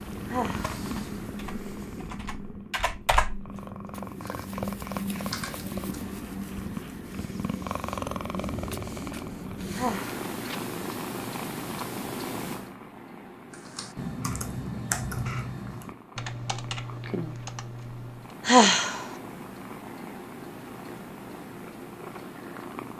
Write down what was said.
(no speech)